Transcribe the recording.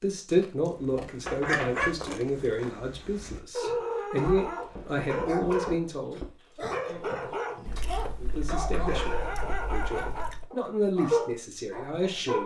This did not look as though the bank was doing a very large business, and yet I had always been told this establishment, not in the least necessary, I assure you.